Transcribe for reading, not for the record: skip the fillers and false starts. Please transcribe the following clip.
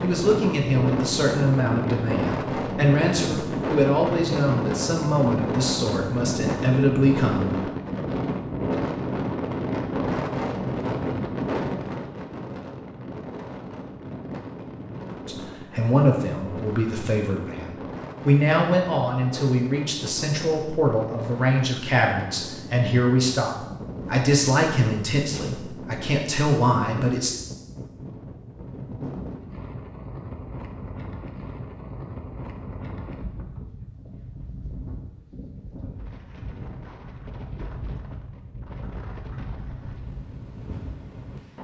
He was looking at him with a certain amount of demand, and Ransom, who had always known that some moment of this sort must inevitably come, and one of them will be the favored man. We now went on until we reached the central portal of the range of caverns, and here we stopped. I dislike him intensely. I can't tell why, but it's